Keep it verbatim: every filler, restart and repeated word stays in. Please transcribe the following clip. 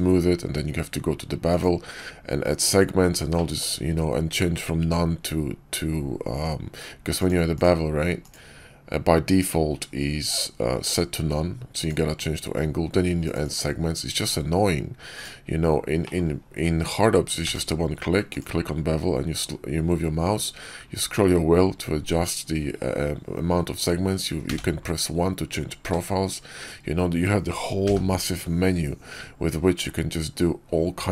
smooth it, and then you have to go to the bevel and add segments and all this, you know, and change from none to to um because when you add a bevel, right, uh, by default is uh, set to none, so you gotta change to angle. Then you need to add segments. It's just annoying, you know. In in in HardOps, it's just a one click. You click on bevel and you you move your mouse, you scroll your wheel to adjust the uh, amount of segments. You you can press one to change profiles. You know, you have the whole massive menu with which you can just do all kinds